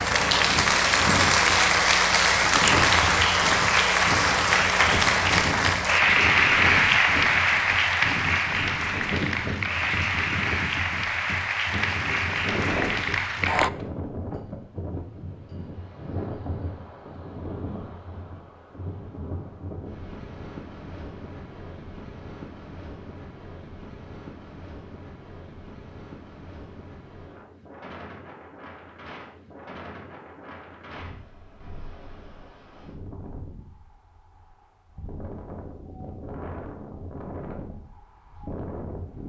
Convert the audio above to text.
(no speech)